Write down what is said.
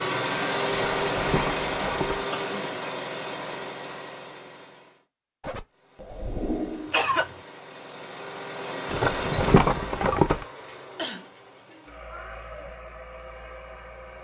(no speech)